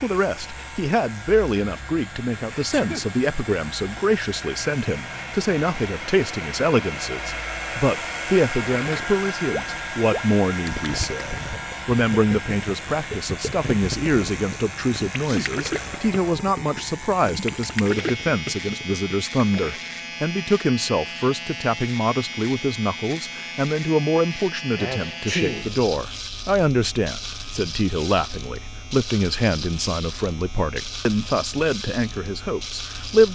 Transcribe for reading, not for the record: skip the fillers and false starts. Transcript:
For the rest, he had barely enough Greek to make out the sense of the epigram so graciously sent him, to say nothing of tasting its elegances. But the epigram was Parisians. What more need we say? Remembering the painter's practice of stuffing his ears against obtrusive noises, Tito was not much surprised at this mode of defense against visitors' thunder, and betook himself first to tapping modestly with his knuckles, and then to a more importunate attempt to shake the door. "I understand," said Tito laughingly, lifting his hand in sign of friendly parting, and thus led to anchor his hopes, lived